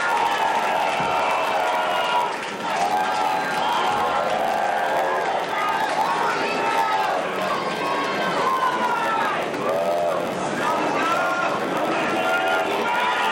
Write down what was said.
(no speech)